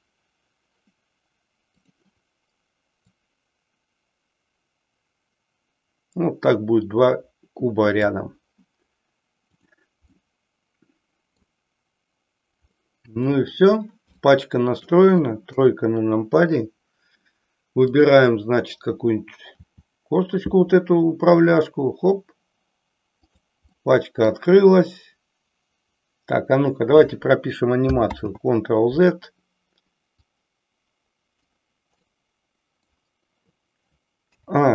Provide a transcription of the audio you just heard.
Вот так будет 2 куба рядом. Ну и все. Пачка настроена. Тройка на нампаде. Выбираем, значит, какую-нибудь косточку, вот эту управляшку. Хоп. Пачка открылась. Так, а ну-ка, давайте пропишем анимацию. Ctrl-Z.